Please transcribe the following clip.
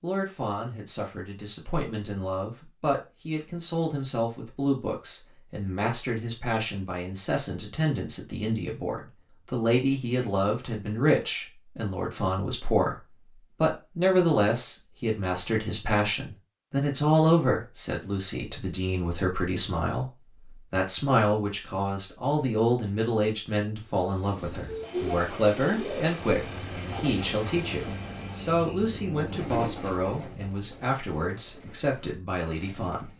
Lord Fawn had suffered a disappointment in love, but he had consoled himself with blue books and mastered his passion by incessant attendance at the India Board. The lady he had loved had been rich, and Lord Fawn was poor. But nevertheless, he had mastered his passion. "Then it's all over," said Lucy to the Dean with her pretty smile. That smile which caused all the old and middle-aged men to fall in love with her. "You are clever and quick. He shall teach you." So Lucy went to Bobsborough and was afterwards accepted by Lady Fawn.